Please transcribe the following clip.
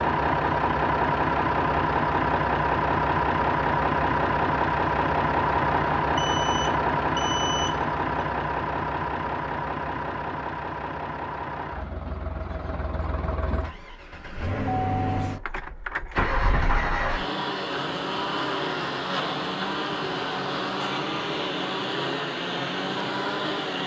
(no speech)